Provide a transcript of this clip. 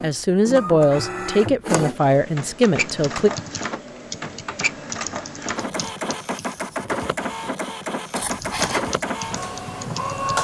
As soon as it boils, take it from the fire and skim it till clear.